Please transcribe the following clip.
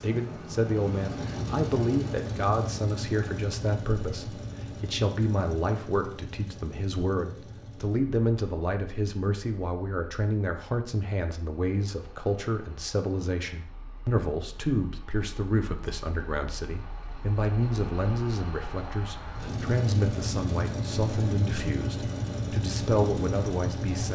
David, said the old man, I believe that God sent us here for just that purpose. It shall be my life work to teach them his word, to lead them into the light of his mercy while we are training their hearts and hands in the ways of culture and civilization. Intervals, tubes pierce the roof of this underground city, and by means of lenses and reflectors, transmit the sunlight softened and diffused, to dispel what would otherwise be